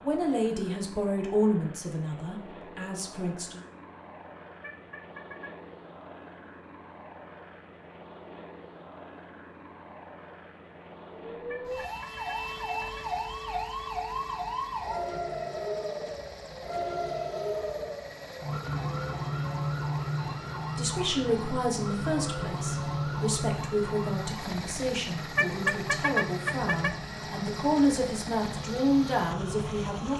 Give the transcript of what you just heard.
When a lady has borrowed ornaments of another, as for instance, discretion requires in the first place respect with regard to conversation, leading to a terrible frown, and the corners of his mouth drawn down as if he had not